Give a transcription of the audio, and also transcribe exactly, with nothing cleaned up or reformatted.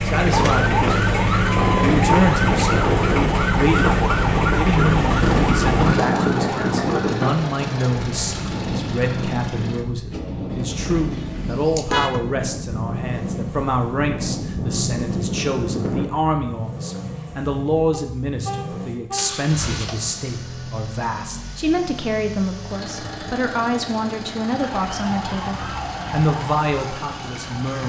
Satisfied, he returned to the stove, waited for him, giving him leave to send him back to his castle, that none might know the secret of his red cap and roses. It is true that all power rests in our hands, that from our ranks the Senate is chosen, the army officer, and the laws administered, but the expenses of the state are vast. She meant to carry them, of course, but her eyes wandered to another box on her table. And the vile populace murmur